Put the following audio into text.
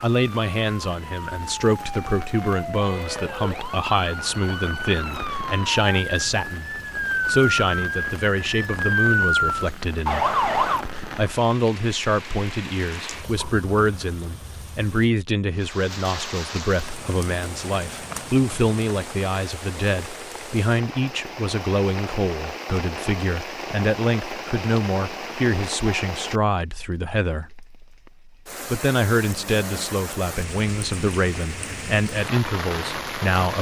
I laid my hands on him and stroked the protuberant bones that humped a hide smooth and thin, and shiny as satin, so shiny that the very shape of the moon was reflected in it. I fondled his sharp-pointed ears, whispered words in them, and breathed into his red nostrils the breath of a man's life, blue filmy like the eyes of the dead. Behind each was a glowing coal-coated figure, and at length could no more hear his swishing stride through the heather. But then I heard instead the slow flapping wings of the raven, and at intervals, now